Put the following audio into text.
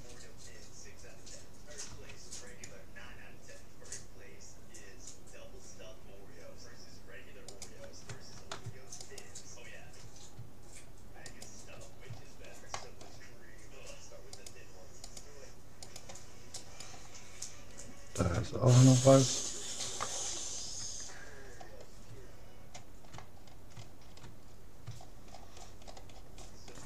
Da ist auch noch was.